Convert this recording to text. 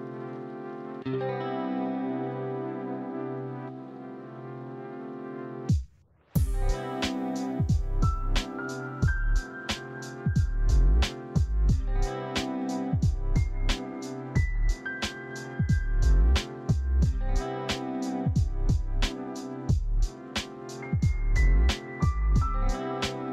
(no speech)